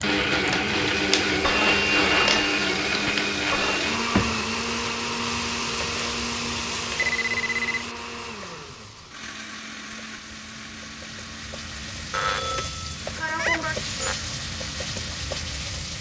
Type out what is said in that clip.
(no speech)